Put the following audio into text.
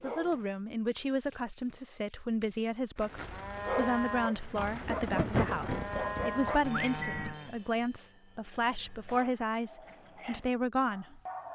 The little room in which he was accustomed to sit when busy at his books was on the ground floor at the back of the house. It was but an instant, a glance, a flash before his eyes, and they were gone.